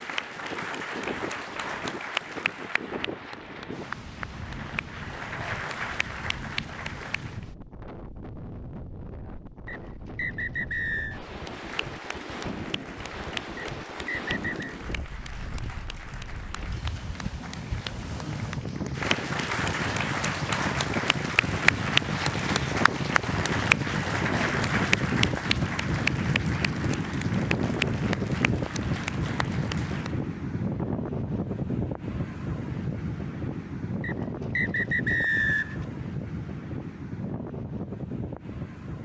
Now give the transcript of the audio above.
(no speech)